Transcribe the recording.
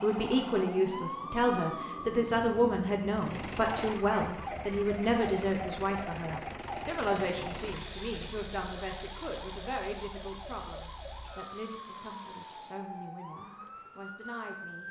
It would be equally useless to tell her that this other woman had known, but too well, that he would never desert his wife for her. Civilization seems to me to have done the best it could with a very difficult problem. That blissful comfort of so many women was denied me.